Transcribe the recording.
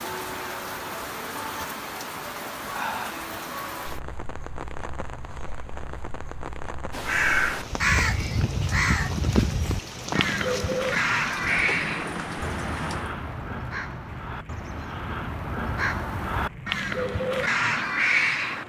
(no speech)